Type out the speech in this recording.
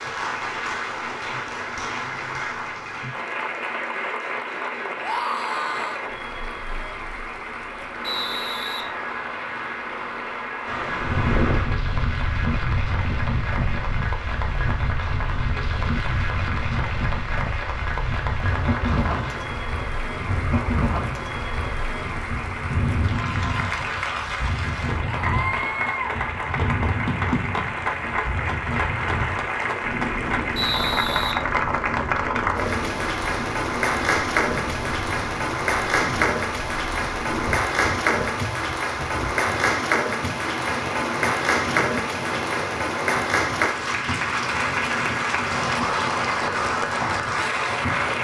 (no speech)